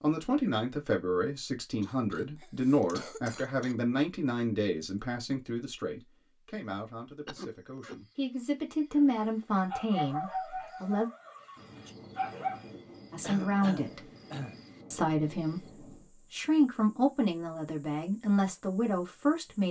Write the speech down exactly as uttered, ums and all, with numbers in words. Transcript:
On the twenty-ninth of February, sixteen hundred, De Noort, after having been ninety-nine days in passing through the strait, came out onto the Pacific Ocean. He exhibited to Madame Fontaine a leather fastened round it. Side of him shrank from opening the leather bag unless the widow first made